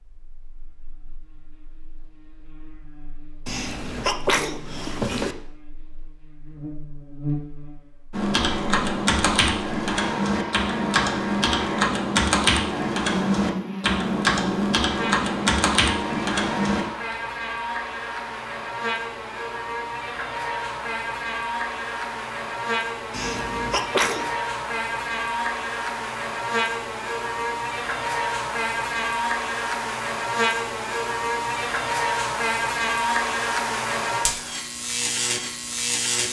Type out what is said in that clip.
(no speech)